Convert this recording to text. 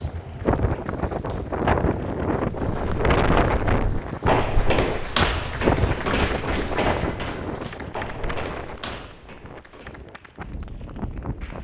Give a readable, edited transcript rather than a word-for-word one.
(no speech)